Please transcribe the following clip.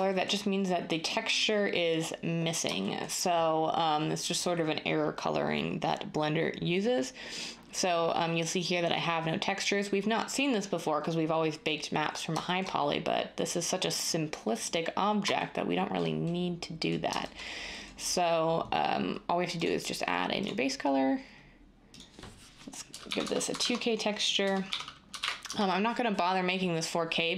that just means that the texture is missing. So it's just sort of an error coloring that Blender uses. So you'll see here that I have no textures. We've not seen this before because we've always baked maps from a high poly, but this is such a simplistic object that we don't really need to do that. So all we have to do is just add a new base color. Let's give this a 2K texture. I'm not going to bother making this 4K